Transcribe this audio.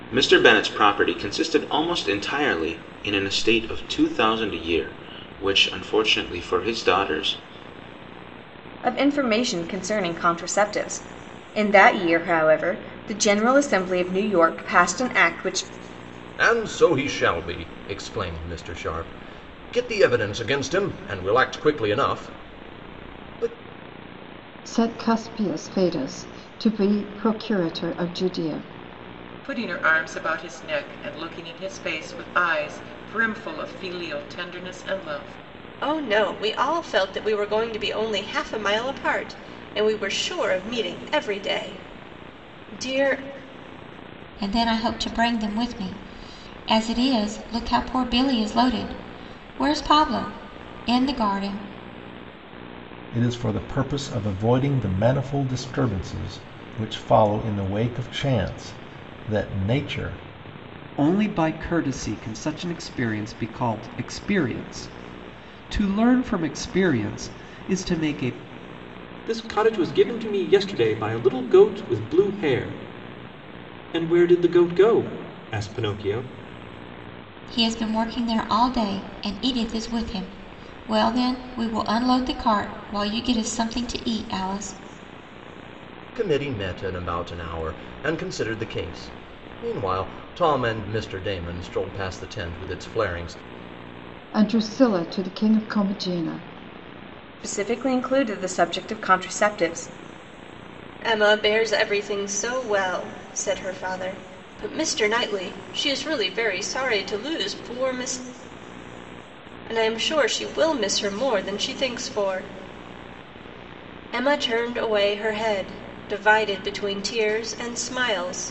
Mr. Bennet's property consisted almost entirely in an estate of $2,000 a year, which, unfortunately for his daughters, of information concerning contraceptives. In that year, however, the General Assembly of New York passed an act which... "And so he shall be," exclaimed Mr. Sharp. "Get the evidence against him, and we'll act quickly enough." "But," said Cuspius Fadus, to be procurator of Judea, putting her arms about his neck and looking in his face with eyes brimful of filial tenderness and love. "Oh no, we all felt that we were going to be only half a mile apart, and we were sure of meeting every day. Dear..." "And then I hope to bring them with me. As it is, look how poor Billy is loaded. Where's Pablo?" "In the garden." It is for the purpose of avoiding the manifold disturbances which follow in the wake of chance that nature... Only by courtesy can such an experience be called experience. To learn from experience is to make a... "This cottage was given to me yesterday by a little goat with blue hair." "And where did the goat go?" asked Pinocchio. "He has been working there all day, and Edith is with him. Well then, we will unload the cart while you get us something to eat, Alice." The committee met in about an hour and considered the case. Meanwhile, Tom and Mr. Damon strolled past the tent with its flarings. And Drusilla to the King of Commagena. Specifically included the subject of contraceptives. "Emma bears everything so well," said her father. "But Mr. Knightley, she is really very sorry to lose poor Miss... and I am sure she will miss her more than she thinks for." Emma turned away her head, divided between tears and smiles.